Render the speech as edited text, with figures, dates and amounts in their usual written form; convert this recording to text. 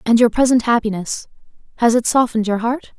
And your present happiness, has it softened your heart?